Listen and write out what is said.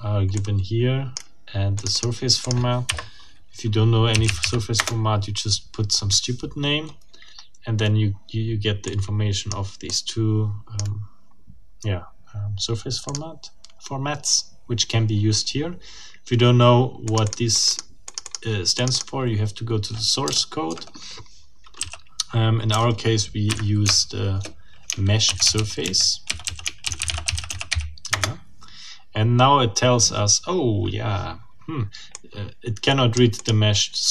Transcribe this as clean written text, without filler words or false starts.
are given here, and the surface format. If you don't know any surface format, you just put some stupid name, and then you get the information of these two surface formats, which can be used here. If you don't know what this stands for, you have to go to the source code. In our case, we used mesh surface. And now it tells us, oh yeah, it cannot read the mesh